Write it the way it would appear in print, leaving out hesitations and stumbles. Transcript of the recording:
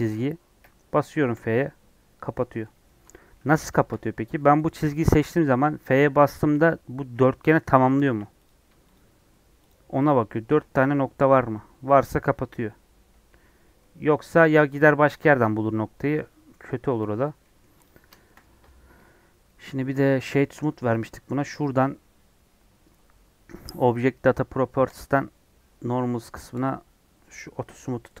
çizgiyi. Basıyorum F'ye. Kapatıyor. Nasıl kapatıyor peki? Ben bu çizgiyi seçtiğim zaman F'ye bastığımda bu dörtgeni tamamlıyor mu? Ona bakıyor. 4 tane nokta var mı? Varsa kapatıyor. Yoksa ya gider başka yerden bulur noktayı. Kötü olur o da. Şimdi bir de Shade Smooth vermiştik buna. Şuradan Object Data Properties'ten Normals kısmına şu Auto Smooth'u